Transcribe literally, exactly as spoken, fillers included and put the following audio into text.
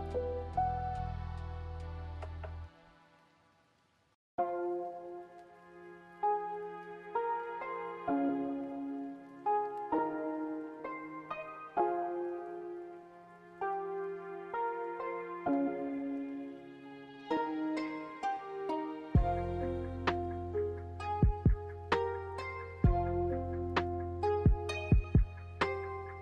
(no speech)